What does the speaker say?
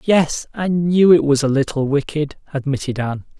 "Yes, I knew it was a little wicked," admitted Anne.